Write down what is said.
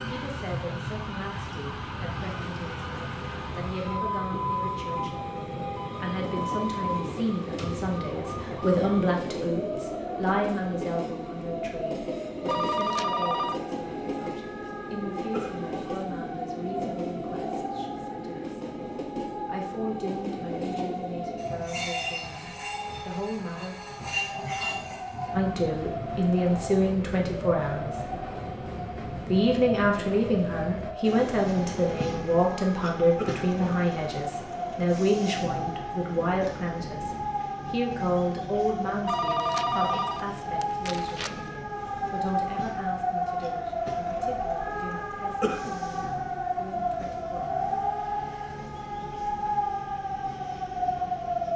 People said that the self-mastery had crept into his life, that he had never gone near a church that day, and had been sometimes seen on Sundays with unblacked boots, lying on his elbow under a tree, with his central gaze at certain objects. In refusing my poor mamma's reasonable request, she said to herself, I foredoomed my rejuvenated girlhood to the whole matter might do in the ensuing 24 hours. The evening after leaving her, he went out into the lane and walked and pondered between the high hedges, now greenish-wined with wild clematis, here called Old Mansfield from its aspect later in the year. But don't ever ask me to do it, in particular do not press it on me now, 24 hours.